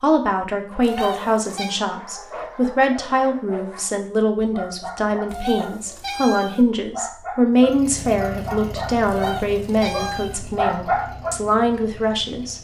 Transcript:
All about are quaint old houses and shops, with red tiled roofs and little windows with diamond panes hung on hinges, where maidens fair have looked down on brave men in coats of mail, lined with rushes,